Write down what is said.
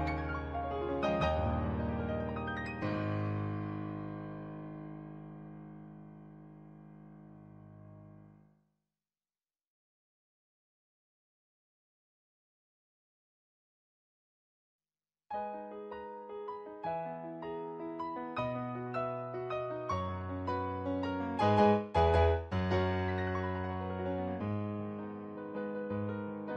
(no speech)